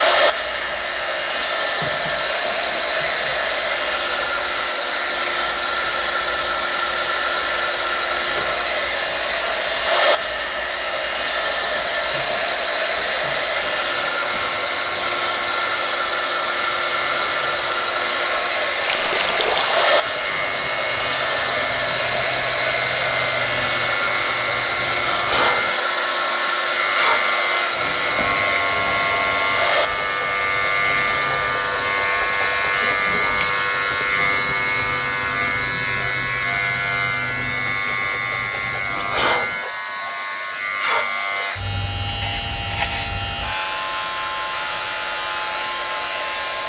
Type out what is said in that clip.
(no speech)